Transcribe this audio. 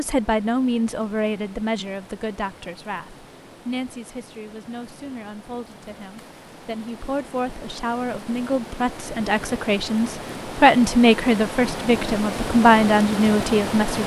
had by no means overrated the measure of the good doctor's wrath. Nancy's history was no sooner unfolded to him than he poured forth a shower of mingled threats and execrations, threatened to make her the first victim of the combined ingenuity of Messrs.